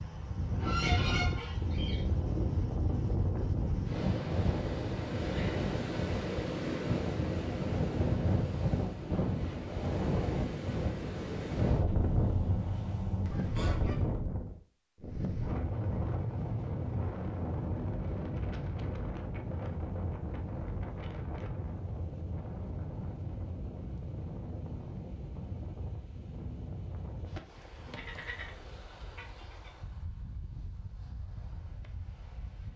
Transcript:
(no speech)